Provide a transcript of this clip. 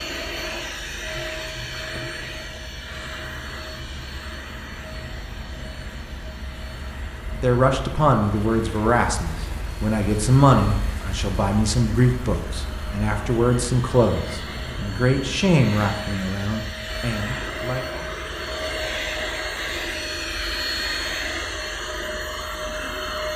There rushed upon me the words of Erasmus, "When I get some money, I shall buy me some Greek books, and afterwards some clothes." And great shame wrapped me around, and, like